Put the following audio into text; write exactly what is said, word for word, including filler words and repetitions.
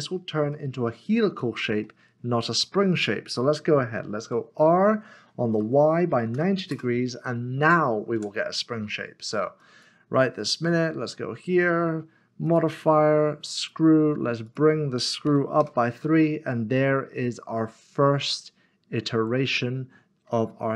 this will turn into a helical shape, not a spring shape. So let's go ahead. Let's go R on the Y by ninety degrees, and now we will get a spring shape. So right this minute, let's go here, modifier, screw, let's bring the screw up by three, and there is our first iteration of our